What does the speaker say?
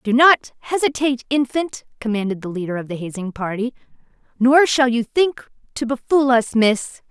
"Do not hesitate, infant," commanded the leader of the hazing party. "Nor shall you think to befool us, miss.